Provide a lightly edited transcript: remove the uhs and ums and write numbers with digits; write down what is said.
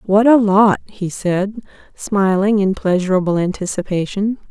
"What a lot," he said, smiling in pleasurable anticipation.